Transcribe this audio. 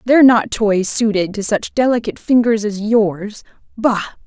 They're not toys suited to such delicate fingers as yours. Bah!